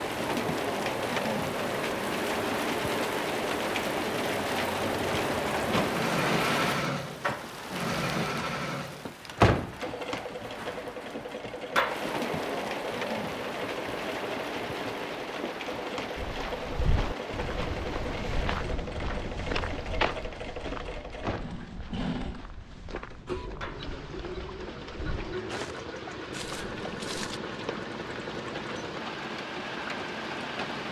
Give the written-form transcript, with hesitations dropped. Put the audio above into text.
(no speech)